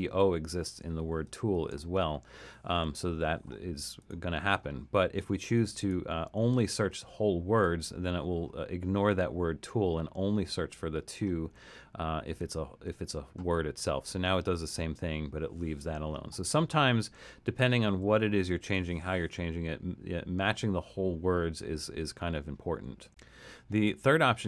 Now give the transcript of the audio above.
O exists in the word tool as well, so that is going to happen. But if we choose to only search whole words, then it will ignore that word tool and only search for the to if it's a word itself. So now it does the same thing, but it leaves that alone. So sometimes, depending on what it is you're changing, how you're changing it, matching the whole words is kind of important. The third option